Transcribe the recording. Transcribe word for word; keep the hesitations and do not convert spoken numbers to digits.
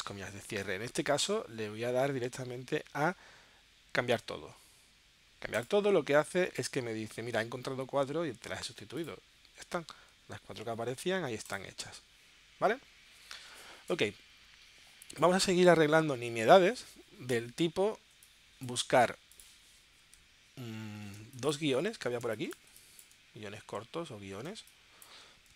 comillas de cierre. En este caso le voy a dar directamente a cambiar todo. Cambiar todo lo que hace es que me dice, mira, he encontrado cuatro y te las he sustituido. Están las cuatro que aparecían, ahí están hechas. ¿Vale? Ok. Vamos a seguir arreglando nimiedades del tipo buscar mmm, dos guiones que había por aquí. Guiones cortos o guiones.